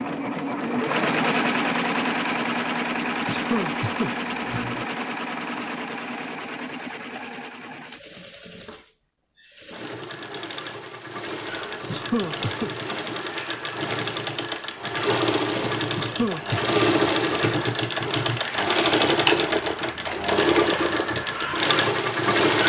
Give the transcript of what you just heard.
(no speech)